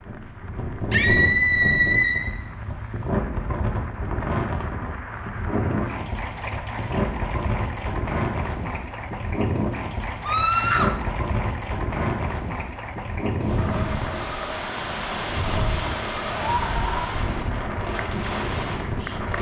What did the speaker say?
(no speech)